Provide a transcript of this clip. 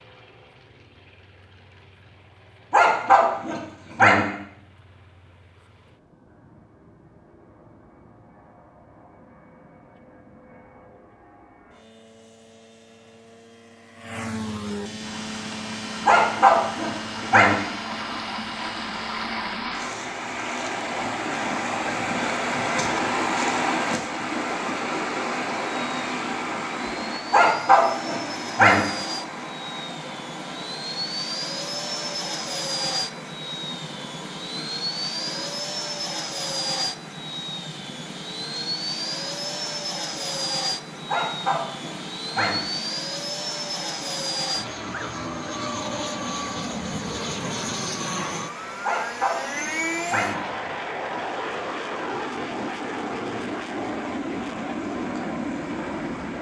(no speech)